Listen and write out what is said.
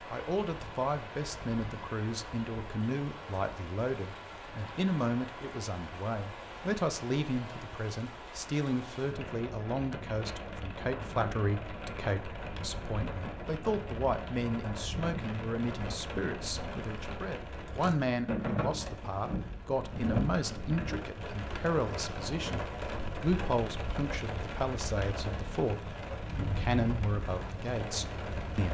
I ordered the 5 best men of the cruise into a canoe lightly loaded, and in a moment it was underway. Let us leave him for the present, stealing furtively along the coast from Cape Flattery to Cape Disappointment. They thought the white men in smoking were emitting spirits with each breath. One man who lost the part got in a most intricate and perilous position. Loopholes punctured the palisades of the fort, and cannon were above the gates. Near